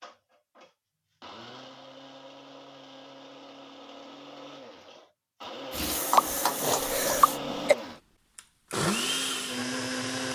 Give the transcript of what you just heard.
(no speech)